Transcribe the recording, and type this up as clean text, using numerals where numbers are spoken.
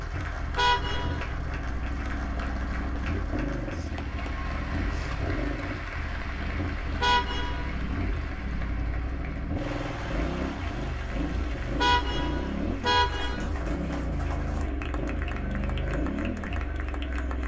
(no speech)